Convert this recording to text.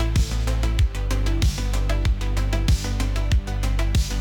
(no speech)